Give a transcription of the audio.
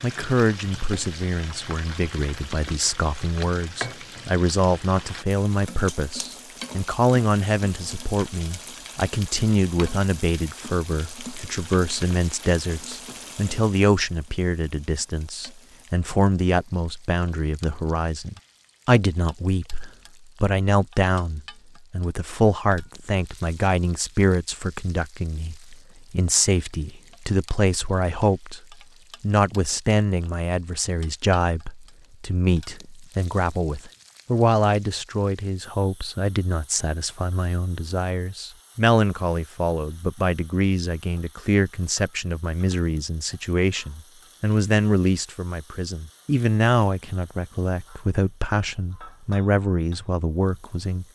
My courage and perseverance were invigorated by these scoffing words. I resolved not to fail in my purpose, and calling on heaven to support me, I continued with unabated fervor to traverse immense deserts until the ocean appeared at a distance and formed the utmost boundary of the horizon. I did not weep, but I knelt down and with a full heart thanked my guiding spirits for conducting me in safety to the place where I hoped, notwithstanding my adversary's jibe, to meet and grapple with it. For while I destroyed his hopes, I did not satisfy my own desires. Melancholy followed, but by degrees I gained a clear conception of my miseries and situation, and was then released from my prison. Even now I cannot recollect, without passion, my reveries while the work was in